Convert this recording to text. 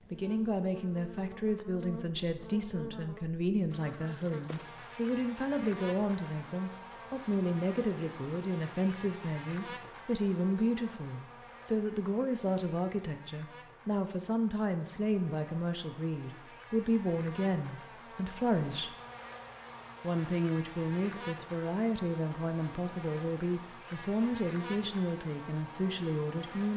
Beginning by making their factories, buildings and sheds decent and convenient like their homes, they would infallibly go on to make them not merely negatively good, inoffensive maybe, but even beautiful, so that the glorious art of architecture, now for some time slain by commercial greed, would be born again and flourish. One thing which will make this variety of employment possible will be the form that education will take in a socially ordered community.